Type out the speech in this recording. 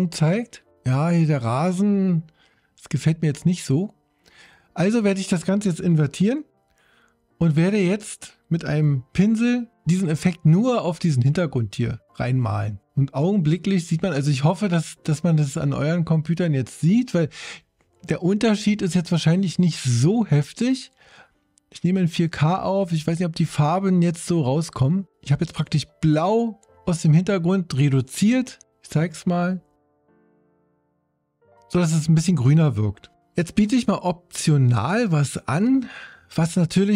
zeigt. Ja, hier der Rasen, das gefällt mir jetzt nicht so. Also werde ich das Ganze jetzt invertieren und werde jetzt mit einem Pinsel diesen Effekt nur auf diesen Hintergrund hier reinmalen. Und augenblicklich sieht man, also ich hoffe, dass man das an euren Computern jetzt sieht, weil der Unterschied ist jetzt wahrscheinlich nicht so heftig. Ich nehme in 4K auf, ich weiß nicht, ob die Farben jetzt so rauskommen. Ich habe jetzt praktisch blau aus dem Hintergrund reduziert. Ich zeige es mal. So dass es ein bisschen grüner wirkt. Jetzt biete ich mal optional was an, was natürlich